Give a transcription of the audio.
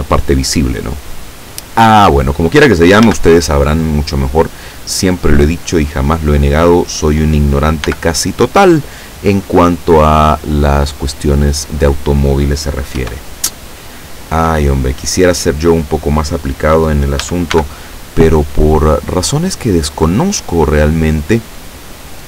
parte visible, ¿no? Bueno, como quiera que se llame, ustedes sabrán mucho mejor. Siempre lo he dicho y jamás lo he negado, soy un ignorante casi total en cuanto a las cuestiones de automóviles se refiere. Ay, hombre, quisiera ser yo un poco más aplicado en el asunto, pero por razones que desconozco realmente,